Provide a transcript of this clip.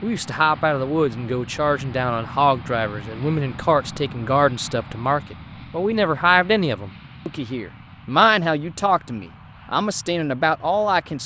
We used to hop out of the woods and go charging down on hog drivers and women in carts taking garden stuff to market. But we never hived any of them. Looky here. Mind how you talk to me. I'm a-standing about all I can